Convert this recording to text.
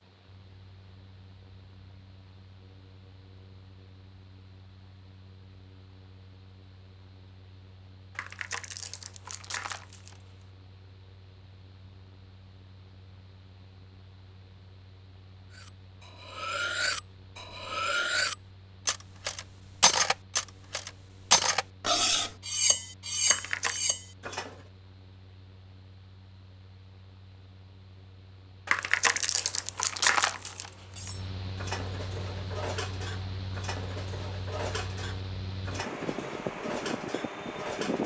(no speech)